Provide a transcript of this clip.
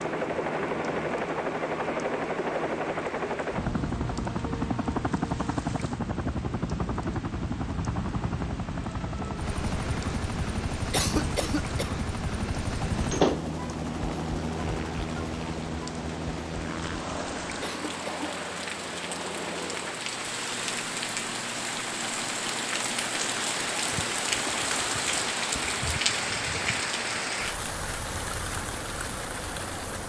(no speech)